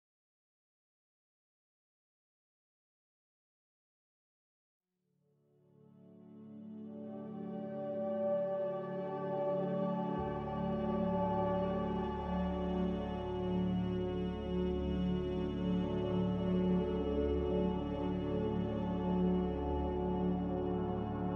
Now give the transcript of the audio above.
(no speech)